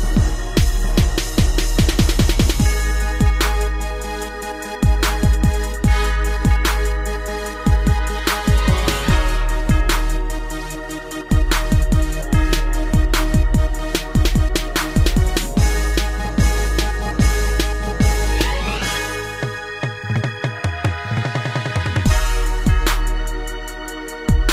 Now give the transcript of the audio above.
(no speech)